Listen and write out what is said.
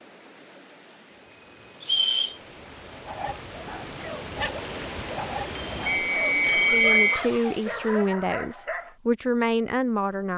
And the 2 eastern windows, which remain unmodernized.